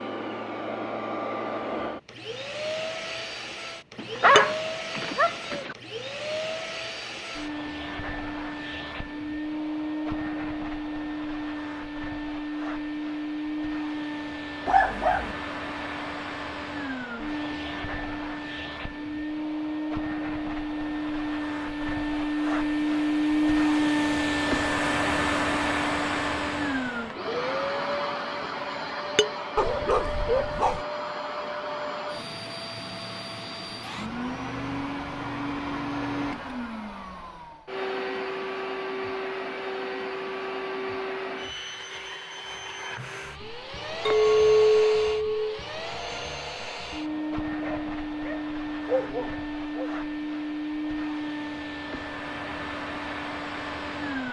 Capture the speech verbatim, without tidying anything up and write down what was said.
Whoa.